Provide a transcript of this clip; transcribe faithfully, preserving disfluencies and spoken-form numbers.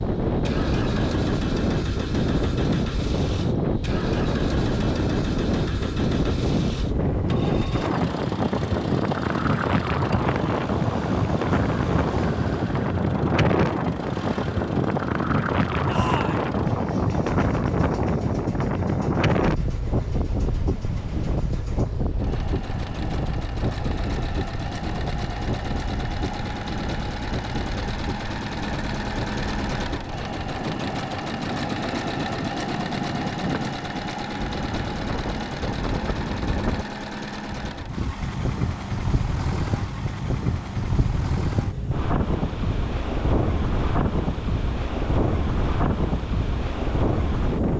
(no speech)